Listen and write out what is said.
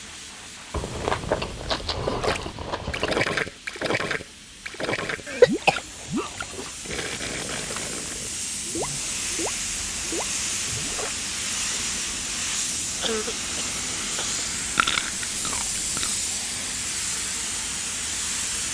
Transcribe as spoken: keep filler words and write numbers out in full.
(no speech)